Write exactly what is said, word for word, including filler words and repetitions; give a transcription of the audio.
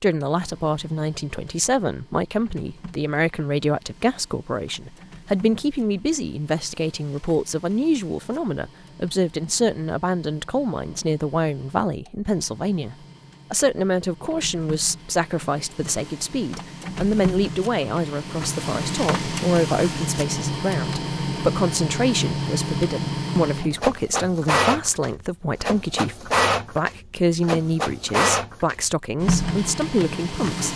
During the latter part of nineteen twenty-seven, my company, the American Radioactive Gas Corporation, had been keeping me busy investigating reports of unusual phenomena observed in certain abandoned coal mines near the Wyoming Valley in Pennsylvania. A certain amount of caution was sacrificed for the sake of speed, and the men leaped away either across the forest top or over open spaces of ground. But concentration was forbidden, one of whose pockets dangled a vast length of white handkerchief, black kerseymere knee breeches, black stockings, and stumpy-looking pumps